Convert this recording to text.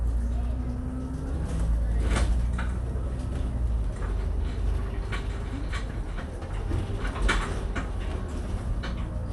(no speech)